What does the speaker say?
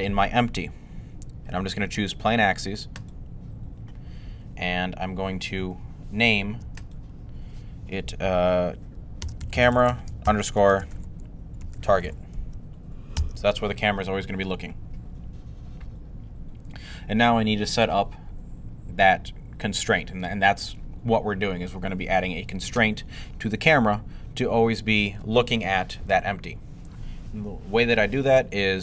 in my empty. And I'm just going to choose plane axes. And I'm going to name it camera _ target. So that's where the camera is always going to be looking. And now I need to set up that constraint, and that's what we're doing, is we're going to be adding a constraint to the camera to always be looking at that empty. And the way that I do that is